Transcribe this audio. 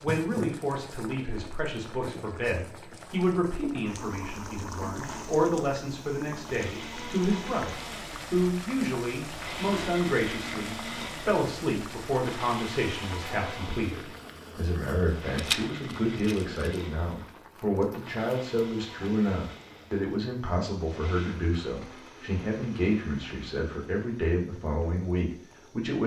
When really forced to leave his precious books for bed, he would repeat the information he had learned, or the lessons for the next day, to his brother, who usually, most ungraciously, fell asleep before the conversation was half completed. As a matter of fact, he was a good deal excited now, for what the child said was true enough, that it was impossible for her to do so. She had engagements, she said, for every day of the following week, which it was